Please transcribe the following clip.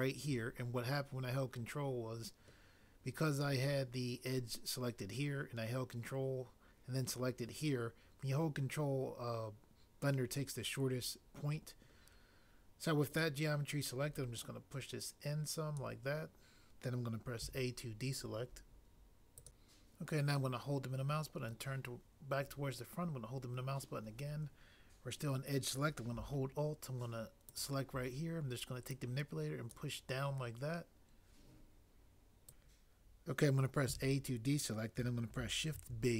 right here. And what happened when I held control was, because I had the edge selected here and I held control and then selected here, when you hold control, Blender takes the shortest point. So with that geometry selected, I'm just going to push this in some like that. Then I'm going to press A to deselect. Okay, now I'm going to hold them in the mouse button and turn back towards the front. I'm going to hold them in the mouse button again. We're still in edge select. I'm going to hold Alt. I'm going to select right here. I'm just going to take the manipulator and push down like that. Okay, I'm going to press A to deselect. Then I'm going to press Shift B.